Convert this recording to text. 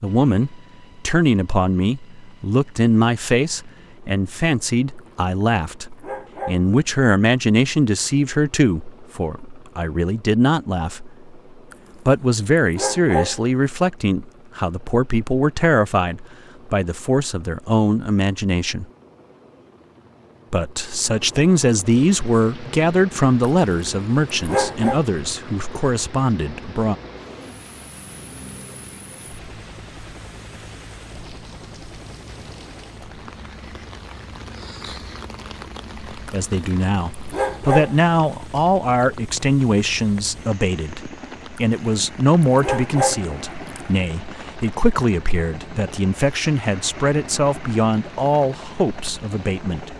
The woman, turning upon me, looked in my face, and fancied I laughed, in which her imagination deceived her too, for I really did not laugh, but was very seriously reflecting how the poor people were terrified by the force of their own imagination. But such things as these were gathered from the letters of merchants and others who corresponded abroad. As they do now, so that now all our extenuations abated, and it was no more to be concealed. Nay, it quickly appeared that the infection had spread itself beyond all hopes of abatement.